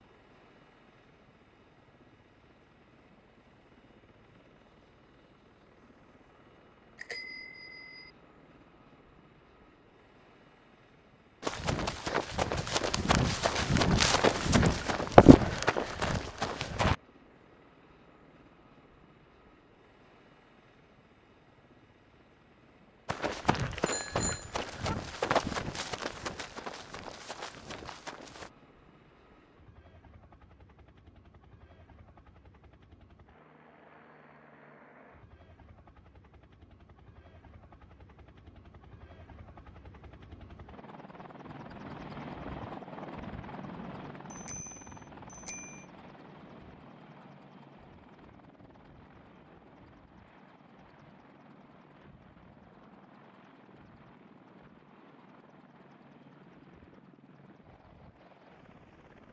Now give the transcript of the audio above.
(no speech)